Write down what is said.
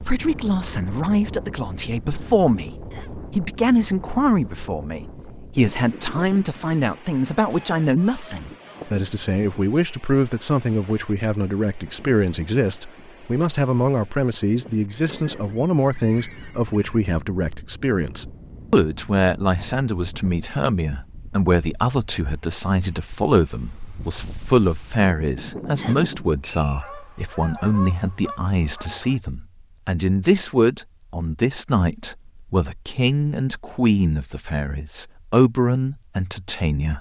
Frederick Larsen arrived at the Glantier before me. He began his inquiry before me. He has had time to find out things about which I know nothing. That is to say, if we wish to prove that something of which we have no direct experience exists, we must have among our premises the existence of one or more things of which we have direct experience. Wood, where Lysander was to meet Hermia, and where the other two had decided to follow them, was full of fairies, as most woods are, if one only had the eyes to see them. And in this wood, on this night, were the king and queen of the fairies, Oberon and Titania.